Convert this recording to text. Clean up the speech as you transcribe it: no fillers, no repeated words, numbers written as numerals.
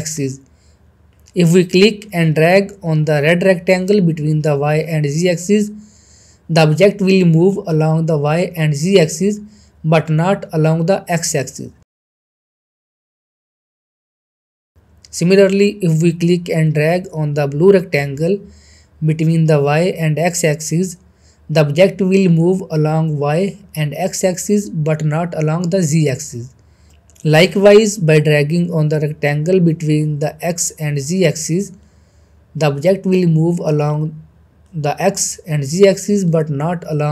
axis. If we click and drag on the red rectangle between the y and z axis, the object will move along the y and z axis but not along the x axis. Similarly, if we click and drag on the blue rectangle between the y and x axis, the object will move along y and x axis but not along the z axis. Likewise, by dragging on the rectangle between the x and z axis, the object will move along the x and z axis but not along